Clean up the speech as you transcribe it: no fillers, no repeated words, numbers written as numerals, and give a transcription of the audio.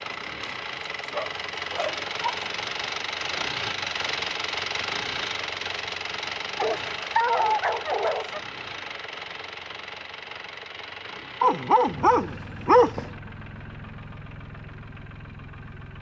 (no speech)